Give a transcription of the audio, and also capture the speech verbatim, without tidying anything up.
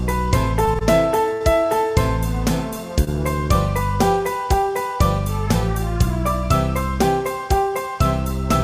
(no speech)